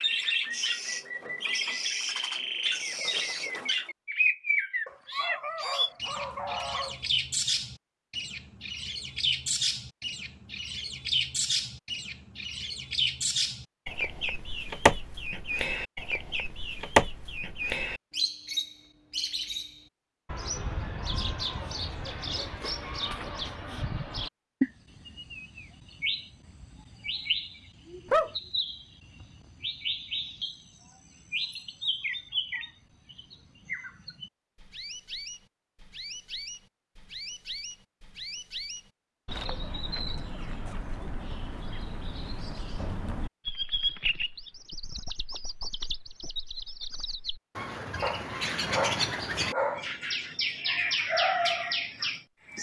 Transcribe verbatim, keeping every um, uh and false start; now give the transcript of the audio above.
(no speech)